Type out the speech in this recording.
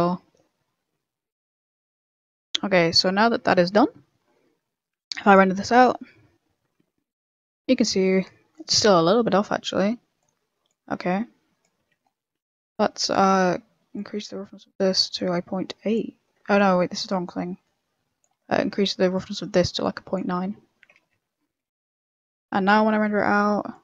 Okay, so now that that is done, if I render this out, you can see it's still a little bit off actually. Okay, let's increase the roughness of this to like 0.8. Oh no, wait, this is the wrong thing. Increase the roughness of this to like a 0.9. And now when I render it out,